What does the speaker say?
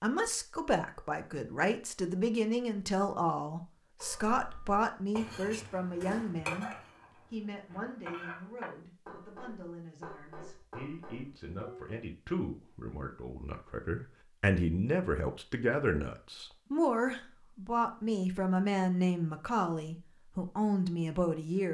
I must go back by good rights to the beginning and tell all. Scott bought me first from a young man he met one day in the road with a bundle in his arms. He eats enough for any two, remarked old Nutcracker, and he never helps to gather nuts. Moore bought me from a man named Macaulay, who owned me about a year